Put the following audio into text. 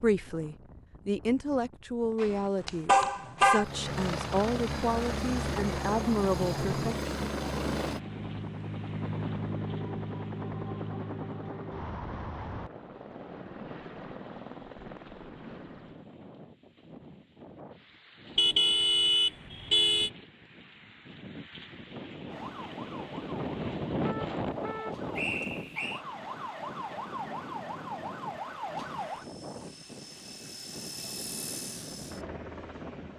Briefly, the intellectual realities, such as all the qualities and admirable perfection.